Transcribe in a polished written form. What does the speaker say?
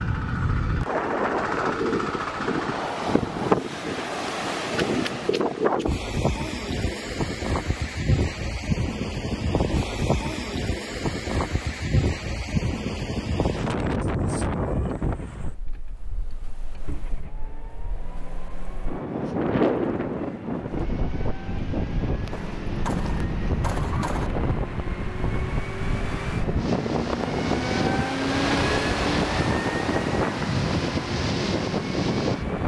(no speech)